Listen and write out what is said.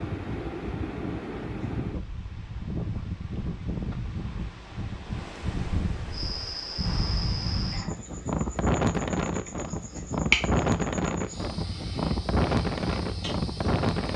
(no speech)